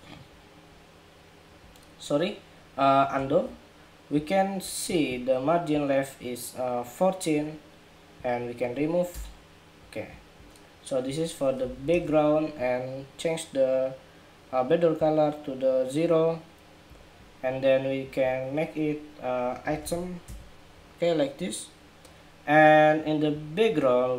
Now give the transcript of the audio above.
undo, we can see the margin left is 14, and we can remove. Okay, so this is for the background, and change the border color to the 0, and then we can make it item, okay, like this. And in the background